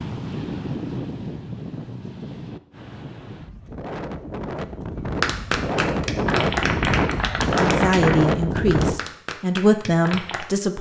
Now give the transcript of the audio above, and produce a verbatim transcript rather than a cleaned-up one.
Anxiety increased, and with them, disappointment.